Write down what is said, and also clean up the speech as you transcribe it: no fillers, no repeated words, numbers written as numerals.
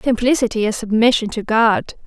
Simplicity is submission to God.